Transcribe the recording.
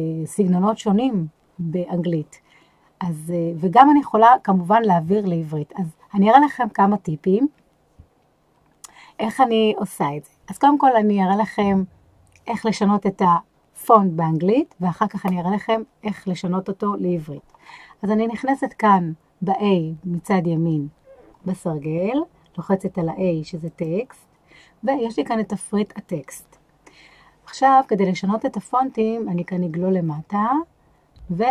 סגנונות שונים באנגלית. אז, וגם אני יכולה כמובן להעביר לעברית. אז אני אראה לכם כמה טיפים, איך אני עושה את זה. אז קודם כל אני אראה לכם איך לשנות את הפונט באנגלית, ואחר כך אני אראה לכם איך לשנות אותו לעברית. אז אני נכנסת כאן ב-A מצד ימין בסרגל, לוחצת על ה-A שזה טקסט, ויש לי כאן את תפריט הטקסט. עכשיו, כדי לשנות את הפונטים, אני כאן אגלול למטה, ואני